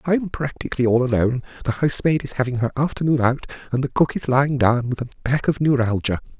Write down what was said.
I'm practically all alone. The housemaid is having her afternoon out, and the cook is lying down with a pack of neuralgia.